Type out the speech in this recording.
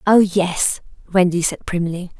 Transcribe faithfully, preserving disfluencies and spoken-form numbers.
"Oh yes," Wendy said primly.